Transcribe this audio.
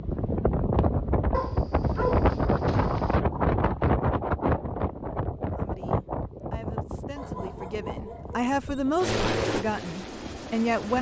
Comedy I have ostensibly forgiven, I have for the most part forgotten. And yet when